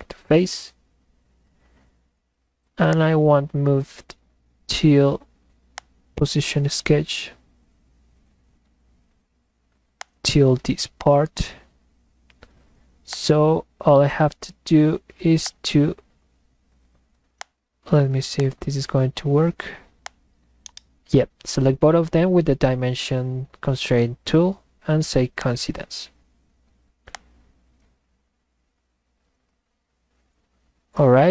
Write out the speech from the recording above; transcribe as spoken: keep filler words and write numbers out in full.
to face, and I want moved till position sketch till this part. So all I have to do is to, let me see if this is going to work. Yep, select both of them with the dimension constraint tool and say coincidence. All right.